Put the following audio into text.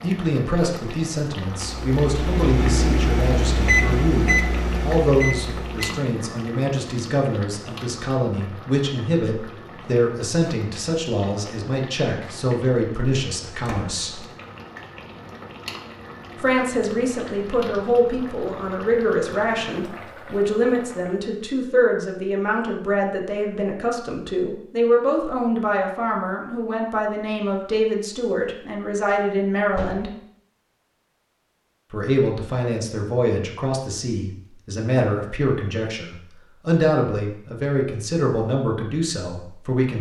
Deeply impressed with these sentiments, we most humbly beseech your majesty to remove all those restraints on your majesty's governors of this colony which inhibit their assenting to such laws as might check so very pernicious a commerce. France has recently put her whole people on a rigorous ration, which limits them to 2/3 of the amount of bread that they have been accustomed to. They were both owned by a farmer who went by the name of David Stewart and resided in Maryland. Were able to finance their voyage across the sea is a matter of pure conjecture. Undoubtedly, a very considerable number could do so, for we can